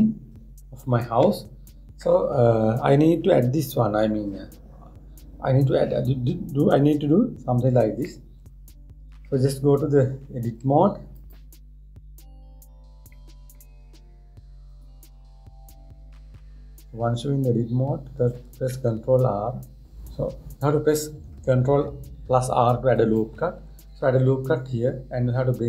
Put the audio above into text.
of my house. So I need to add this one. I need to add. I need to do something like this. So just go to the edit mode. Once you're in edit mode, press Ctrl R. So you have to press Ctrl plus R to add a loop cut. So add a loop cut here, and you have to bring